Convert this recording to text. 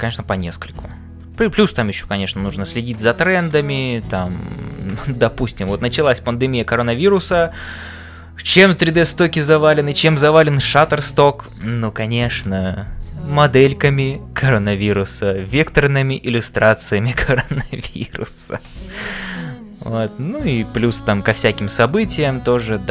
конечно, по нескольку. Плюс там еще, конечно, нужно следить за трендами, там, допустим, вот началась пандемия коронавируса, чем 3D-стоки завалены, чем завален Shutterstock, ну, конечно, модельками коронавируса, векторными иллюстрациями коронавируса. Вот. Ну и плюс там ко всяким событиям тоже